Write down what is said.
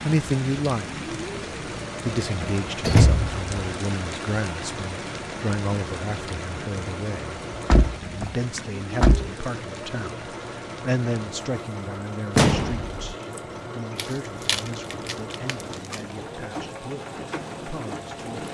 Anything you like. He disengaged himself from the woman's grasp and sprang Oliver after him further away, in the densely inhabited part of the town, and then striking down a narrow street. The most dirty and miserable that anyone had yet passed through, paused to look